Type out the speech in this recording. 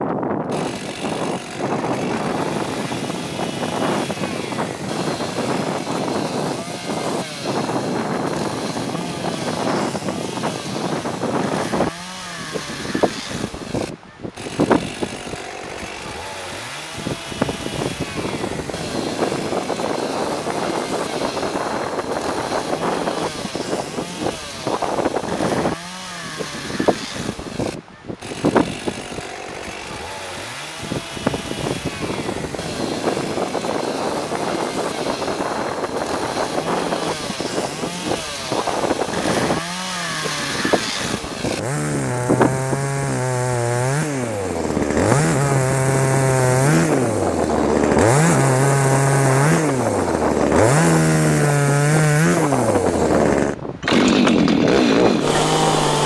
(no speech)